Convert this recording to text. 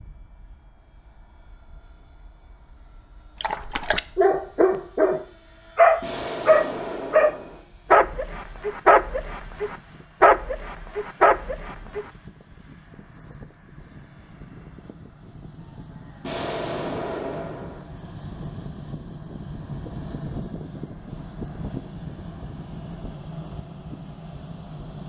(no speech)